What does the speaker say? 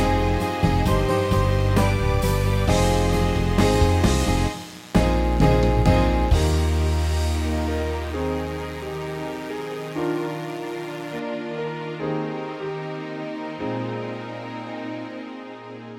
(no speech)